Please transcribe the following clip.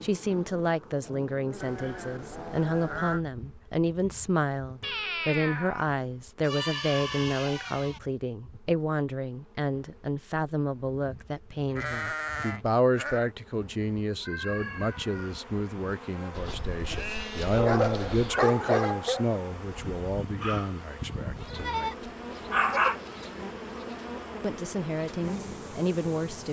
She seemed to like those lingering sentences, and hung upon them, and even smiled, but in her eyes there was a vague and melancholy pleading, a wandering and unfathomable look that pained her. To Bauer's practical genius is owed much of the smooth working of our station. The island had a good sprinkle of snow, which will all be gone, I expect, tonight. Went disinheriting, and even worse still.